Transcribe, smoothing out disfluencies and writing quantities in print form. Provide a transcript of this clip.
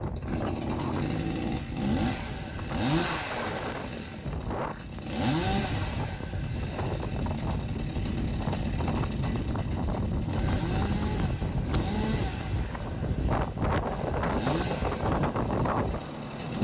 (no speech)